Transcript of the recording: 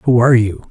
Who are you?